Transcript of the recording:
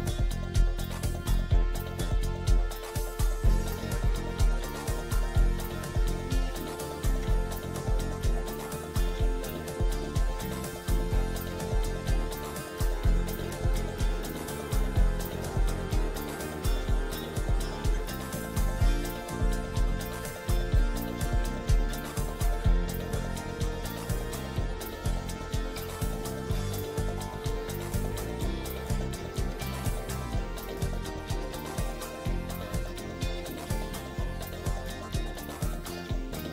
(no speech)